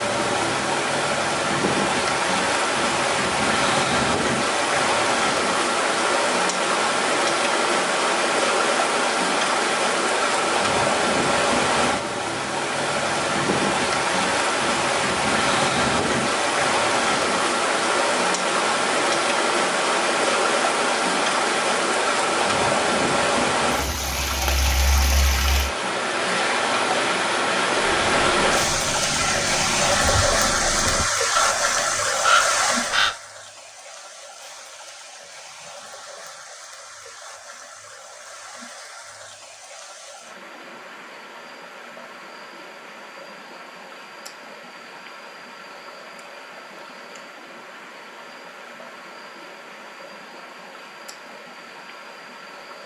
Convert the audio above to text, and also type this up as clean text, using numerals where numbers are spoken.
(no speech)